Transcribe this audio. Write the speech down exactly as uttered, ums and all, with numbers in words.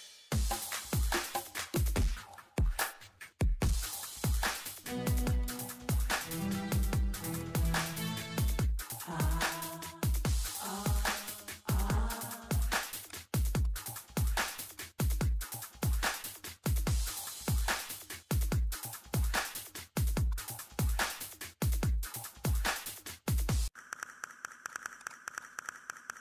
(no speech)